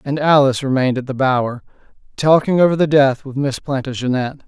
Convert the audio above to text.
and Alice remained at the Bower, talking over the death with Miss Plantagenet.